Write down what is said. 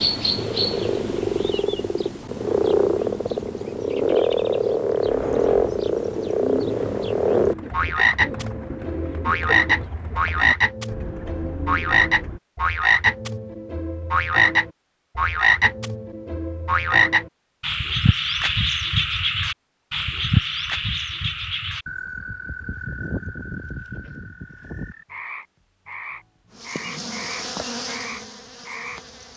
(no speech)